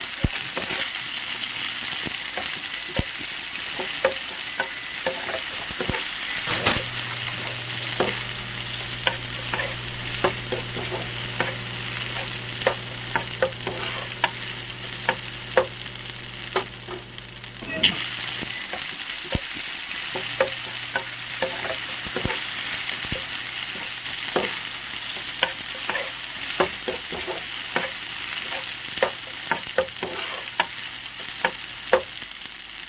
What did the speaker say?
(no speech)